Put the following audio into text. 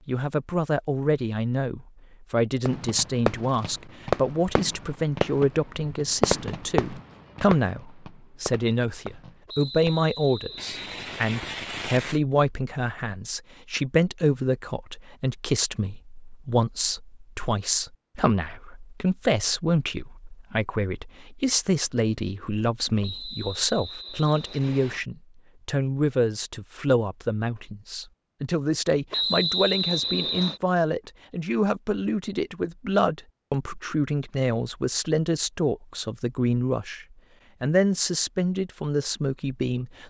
You have a brother already, I know, for I didn't disdain to ask, but what is to prevent your adopting a sister too?" "Come now," said OEnothea, "obey my orders," and, carefully wiping her hands, she bent over the cot and kissed me once, twice. "Come now, confess, won't you?" I queried. "Is this lady who loves me yourself? Plant in the ocean, turn rivers to flow up the mountains. Until this day my dwelling has been inviolate, and you have polluted it with blood." On protruding nails were slender stalks of the green rush, and then, suspended from the smoky beam,